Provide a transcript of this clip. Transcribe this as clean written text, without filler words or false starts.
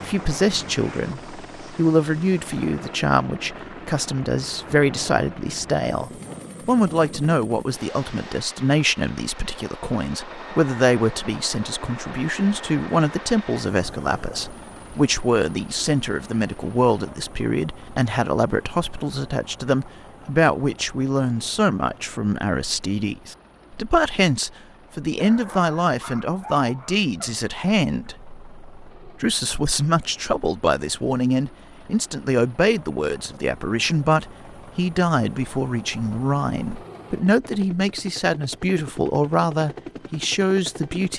If you possess children, he will have renewed for you the charm which custom does very decidedly stale. One would like to know what was the ultimate destination of these particular coins, whether they were to be sent as contributions to one of the temples of Aesculapius, which were the centre of the medical world at this period, and had elaborate hospitals attached to them, about which we learn so much from Aristides. Depart hence, for the end of thy life and of thy deeds is at hand. Drusus was much troubled by this warning, and instantly obeyed the words of the apparition, but he died before reaching the Rhine. But note that he makes his sadness beautiful, or rather, he shows the beauty